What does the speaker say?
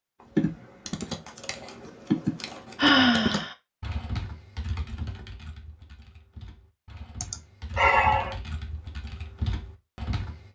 (no speech)